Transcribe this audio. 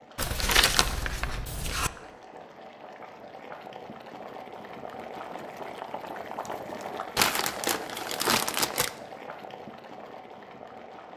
(no speech)